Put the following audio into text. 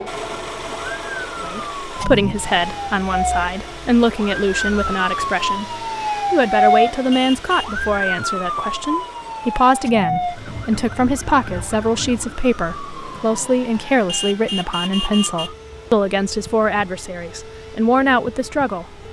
Putting his head on one side and looking at Lucian with an odd expression. You had better wait till the man's caught before I answer that question. He paused again and took from his pocket several sheets of paper, closely and carelessly written upon in pencil, against his 4 adversaries, and worn out with the struggle.